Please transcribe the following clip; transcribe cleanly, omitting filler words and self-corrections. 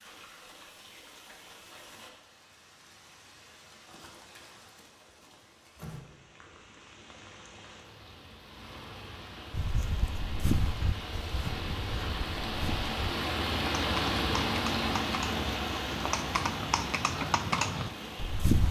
(no speech)